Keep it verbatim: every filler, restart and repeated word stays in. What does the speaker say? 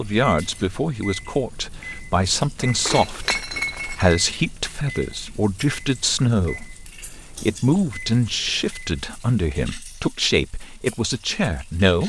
of yards before he was caught by something soft, has heaped feathers or drifted snow. It moved and shifted under him, took shape. It was a chair. No,